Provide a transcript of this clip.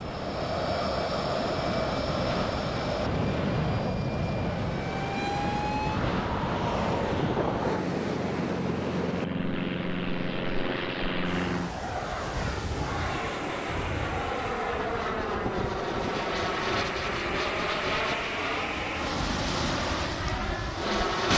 (no speech)